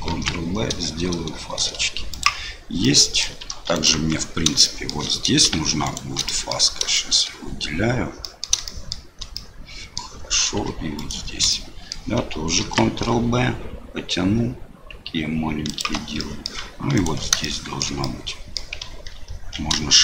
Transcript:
мы сделаю фасочки. Есть также мне, в принципе, вот здесь нужна будет фаска. Сейчас я выделяю. Хорошо. И вот здесь. Да, тоже Ctrl-B. Потяну. Такие маленькие делаю. Ну и вот здесь должна быть. Можно